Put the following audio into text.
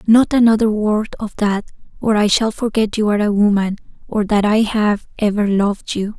Not another word of that, or I shall forget you are a woman, or that I have ever loved you.